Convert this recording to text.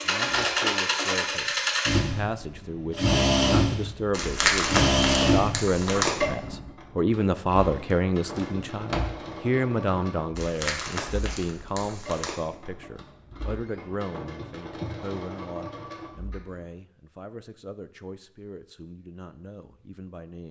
not mysterious staircase, a passage through which not to disturb their sleep, the doctor and nurse pass, or even the father carrying the sleeping child. Here Madame Danglars, instead of being calmed by the soft picture, uttered a groan and fainted. Oh, Renaud, M. Debray, and 5 or 6 other choice spirits whom you do not know, even by name,